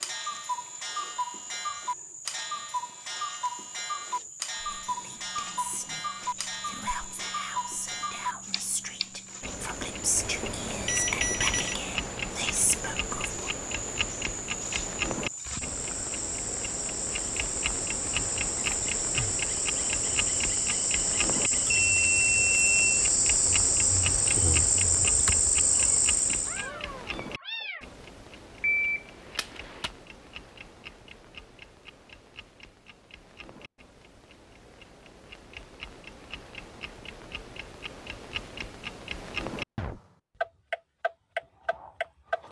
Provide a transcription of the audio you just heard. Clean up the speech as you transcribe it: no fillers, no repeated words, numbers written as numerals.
(no speech)